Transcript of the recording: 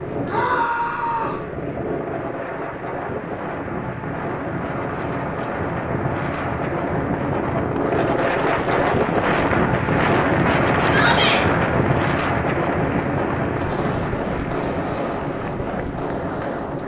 (no speech)